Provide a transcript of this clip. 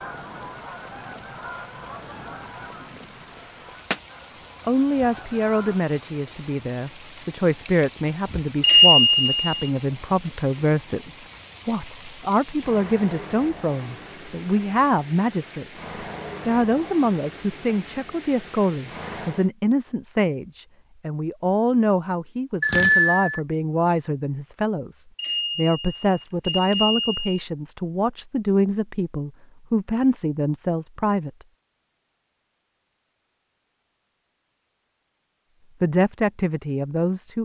Only as Piero de' Medici is to be there, the choice spirits may happen to be swamped in the capping of impromptu verses. What? Our people are given to stone throwing. We have magistrates. There are those among us who think Cecco d'Ascoli was an innocent sage, and we all know how he was burnt alive for being wiser than his fellows. They are possessed with a diabolical patience to watch the doings of people who fancy themselves private. The deft activity of those two